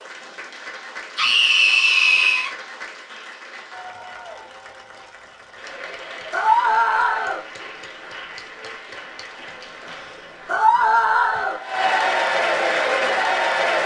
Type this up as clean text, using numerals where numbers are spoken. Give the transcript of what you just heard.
(no speech)